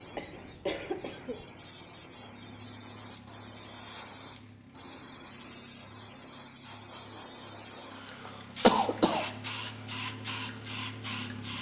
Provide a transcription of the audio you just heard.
(no speech)